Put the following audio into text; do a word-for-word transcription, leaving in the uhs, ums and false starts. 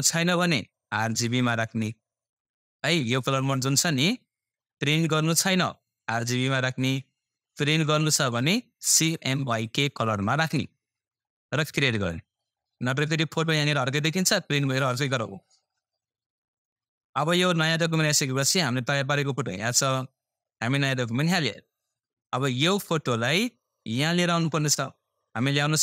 छैन भने आरजीबी मा राख्ने है। यो कलर मोड जुन छ नि प्रिन्ट गर्नु छैन आरजीबी मा राख्ने, प्रिन्ट गर्नु छ भने सीएमवाईके कलर मा राख्ने र क्रिएट गर्ने। नत्र फेरि फोटो यहाँनिर अर्कै देखिन्छ, प्रिन्ट भएर अर्कै गराऊ। अब यो नयाँ डकुमेन्ट आइसकेपछि हामीले तयार पारेको फोटो यहाँ छ, हामी नयाँ डकुमेन्ट यहाँ ल्याए। अब यो फोटोलाई यहाँ लिएर आउनु पर्ने छ, हामी ल्याउनु